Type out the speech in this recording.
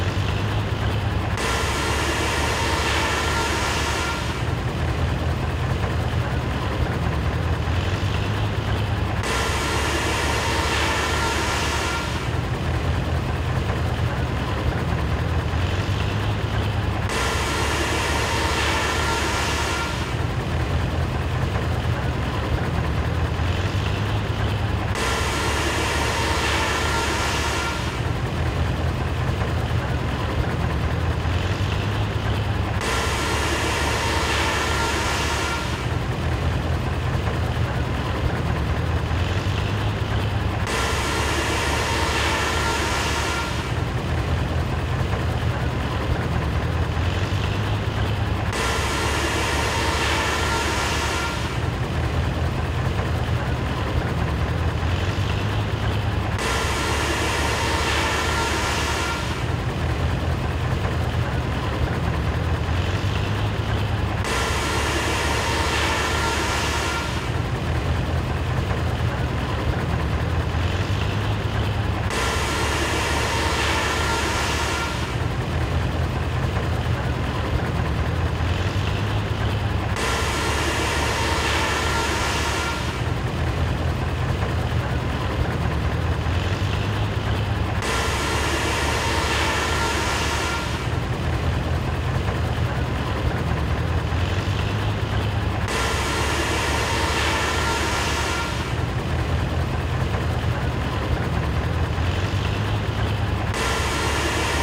(no speech)